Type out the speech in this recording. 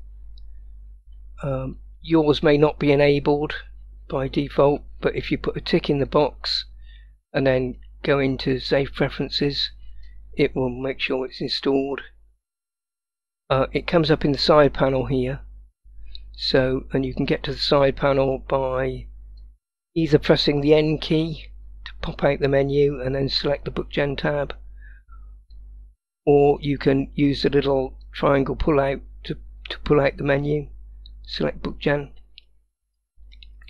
Yours may not be enabled by default, but if you put a tick in the box and then go into Save Preferences, it will make sure it's installed. It comes up in the side panel here, and you can get to the side panel by either pressing the N key to pop out the menu and then select the Bookgen tab, or you can use the little triangle pull out to pull out the menu. Select Bookgen.